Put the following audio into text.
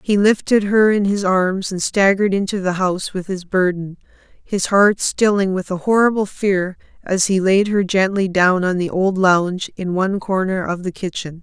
He lifted her in his arms and staggered into the house with his burden, his heart stilling with a horrible fear as he laid her gently down on the old lounge in one corner of the kitchen.